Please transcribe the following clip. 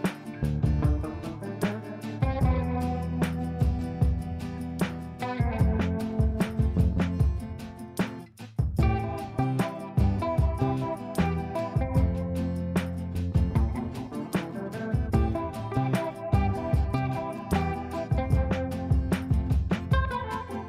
(no speech)